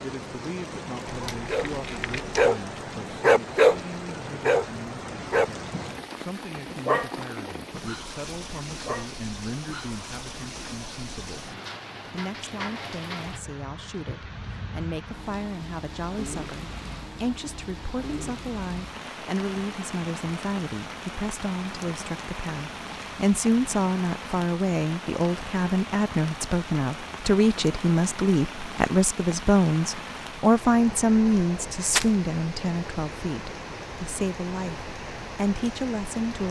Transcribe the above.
It is believed that not only too often something akin to fire which settled on the city and rendered the inhabitants insensible. The next darn thing I see, I'll shoot it, and make a fire and have a jolly supper. Anxious to report himself alive and relieve his mother's anxiety, he pressed on till he struck the path, and soon saw not far away the old cabin Abner had spoken of. To reach it he must leap, at risk of his bones, or find some means to swing down 10 or 12 feet, to save a life, and teach a lesson to